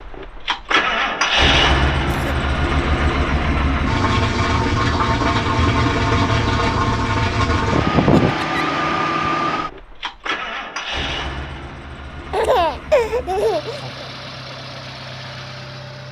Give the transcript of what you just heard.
(no speech)